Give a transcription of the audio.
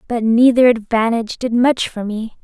but neither advantage did much for me.